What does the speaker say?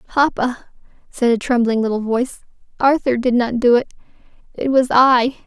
"Papa," said a trembling little voice, "Arthur did not do it. It was I."